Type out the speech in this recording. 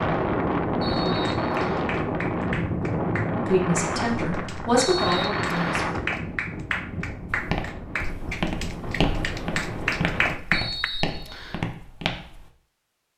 Weakness of temper was with all weakness.